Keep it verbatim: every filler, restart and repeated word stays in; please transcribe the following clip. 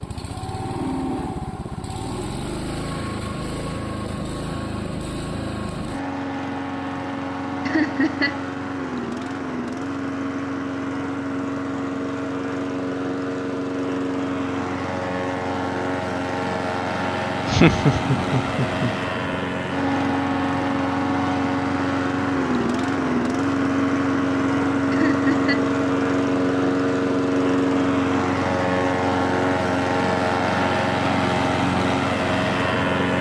(no speech)